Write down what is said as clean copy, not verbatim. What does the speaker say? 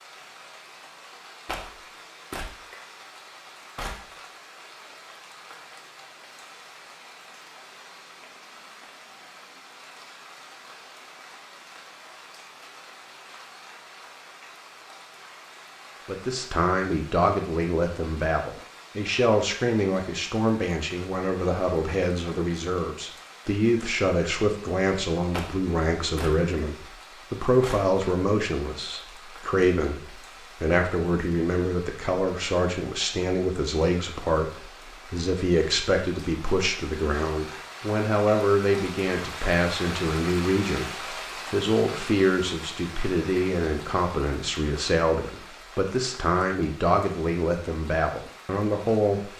But this time he doggedly let them babble. A shell screaming like a storm banshee went over the huddled heads of the reserves. The youth shot a swift glance along the blue ranks of the regiment. The profiles were motionless, craven, and afterward he remembered that the color sergeant was standing with his legs apart, as if he expected to be pushed to the ground. When, however, they began to pass into a new region, his old fears of stupidity and incompetence reassailed him. But this time he doggedly let them babble. And on the whole,